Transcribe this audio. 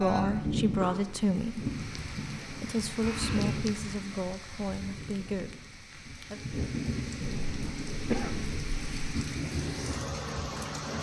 She brought it to me. It was full of small pieces of gold coin of bigger.